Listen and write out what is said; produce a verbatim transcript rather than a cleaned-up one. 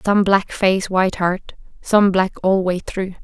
Some black face, white heart, some black all way through.